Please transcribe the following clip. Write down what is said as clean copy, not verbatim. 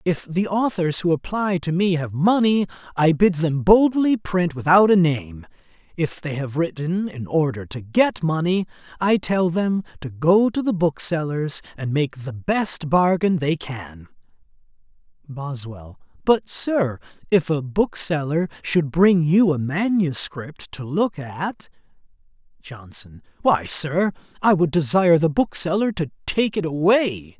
If the authors who apply to me have money, I bid them boldly print without a name. If they have written in order to get money, I tell them to go to the booksellers and make the best bargain they can. Boswell. But, sir, if a bookseller should bring you a manuscript to look at— Johnson. Why, sir, I would desire the bookseller to take it away.